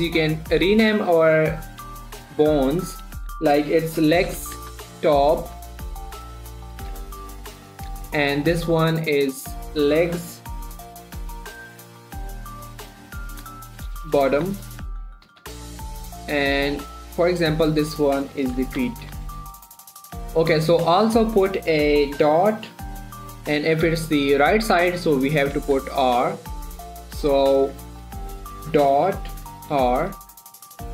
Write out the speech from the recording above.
you can rename our bones like it's legs top, and this one is legs bottom, and for example this one is the feet. Okay, so also put a dot, and if it's the right side, so we have to put R. So dot R,